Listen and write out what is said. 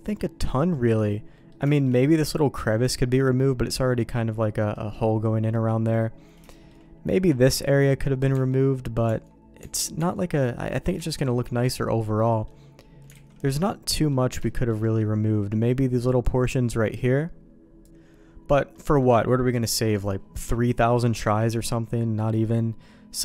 think a ton, really. I mean, maybe this little crevice could be removed, but it's already kind of like a hole going in around there. Maybe this area could have been removed, but it's not like I think it's just going to look nicer overall. There's not too much we could have really removed. Maybe these little portions right here. But for what? What are we going to save? Like 3,000 tries or something? Not even.